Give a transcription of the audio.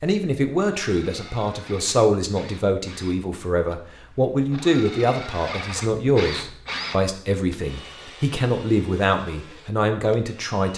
And even if it were true that a part of your soul is not devoted to evil forever, what will you do with the other part that is not yours? Christ everything. He cannot live without me, and I am going to try to